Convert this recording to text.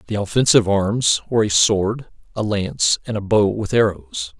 The offensive arms were a sword, a lance, and a bow with arrows.